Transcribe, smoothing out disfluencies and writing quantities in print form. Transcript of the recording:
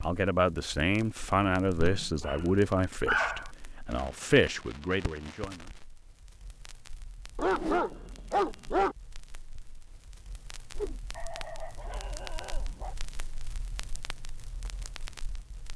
I'll get about the same fun out of this as I would if I fished, and I'll fish with greater enjoyment.